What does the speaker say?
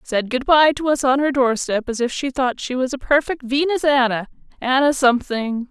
said goodbye to us on her doorstep as if she thought she was a perfect Venus Anna something.